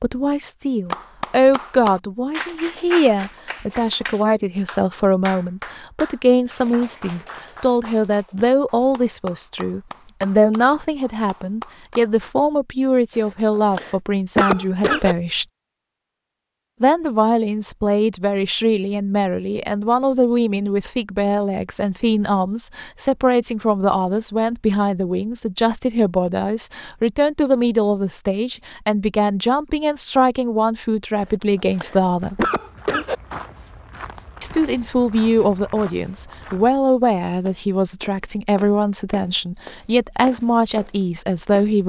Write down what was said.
But why steal? Oh God, why isn't he here?" Natásha quieted herself for a moment, but again some instinct told her that though all this was true, and though nothing had happened, yet the former purity of her love for Prince Andrew had perished. Then the violins played very shrilly and merrily, and one of the women with thick bare legs and thin arms, separating from the others, went behind the wings, adjusted her bodice, returned to the middle of the stage, and began jumping and striking one foot rapidly against the other. He stood in full view of the audience, well aware that he was attracting everyone's attention, yet as much at ease as though he